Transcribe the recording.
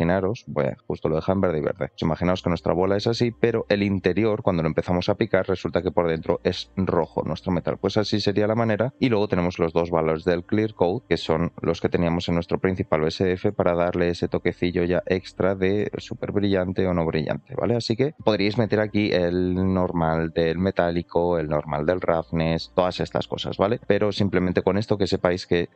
Imaginaros, justo lo dejan verde y verde. Imaginaos que nuestra bola es así, pero el interior, cuando lo empezamos a picar, resulta que por dentro es rojo nuestro metal. Pues así sería la manera. Y luego tenemos los dos valores del clear code, que son los que teníamos en nuestro principal BSDF para darle ese toquecillo ya extra de súper brillante o no brillante, ¿vale? Así que podríais meter aquí el normal del metálico, el normal del roughness, todas estas cosas, ¿vale? Pero simplemente con esto que sepáis que